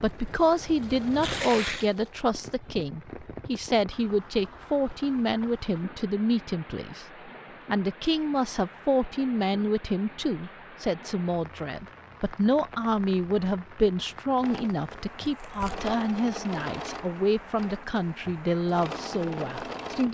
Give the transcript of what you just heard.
But because he did not altogether trust the king, he said he would take 14 men with him to the meeting place. "And the king must have 14 men with him too," said Sir Modred. But no army would have been strong enough to keep Arthur and his knights away from the country they loved so well.